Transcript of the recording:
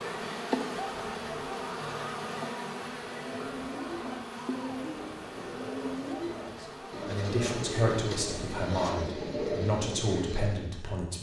An indifferent characteristic of her mind, and not at all dependent upon its